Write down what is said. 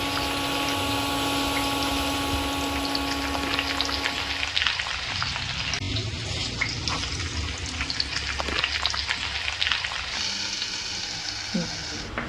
(no speech)